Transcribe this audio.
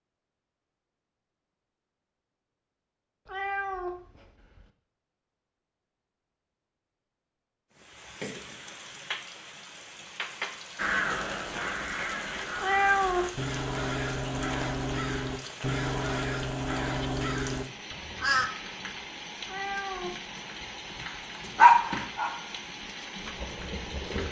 (no speech)